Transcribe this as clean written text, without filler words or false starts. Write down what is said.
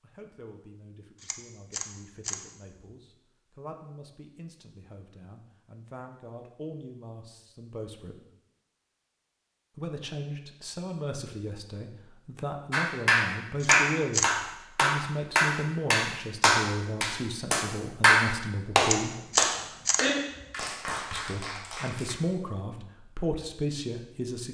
I hope there will be no difficulty in our getting refitted at Naples. Culloden must be instantly hove down, and Vanguard all new masts and bowsprit. The weather changed so unmercifully yesterday that Lover and I both grew ill, and this makes me even more anxious to hear of our too sensible and inestimable crew. And for small craft, Porta Spicia is a